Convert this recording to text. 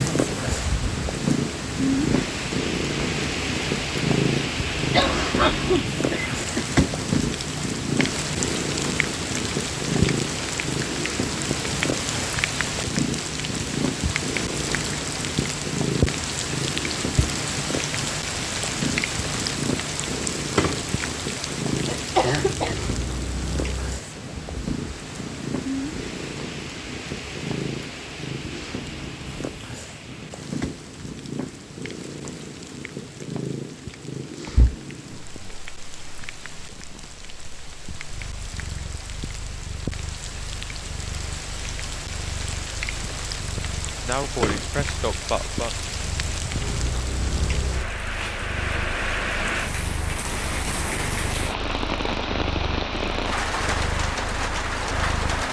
Now recording, press stop button.